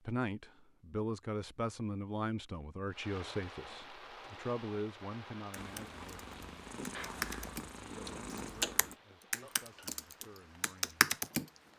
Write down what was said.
Tonight, Bill has got a specimen of limestone with Archaeosaphus. The trouble is, one cannot imagine this. As these specimens occur in